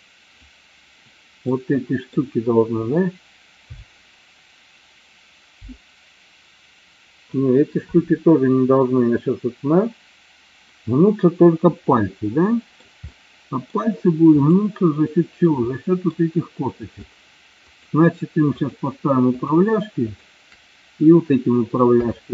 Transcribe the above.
Вот эти штуки должны, да? Нет, эти штуки тоже не должны. Я сейчас отмою. Гнутся только пальцы, да? А пальцы будут гнуться за счет чего? За счет вот этих косточек. Значит, им сейчас поставим управляшки и вот этим управляшки.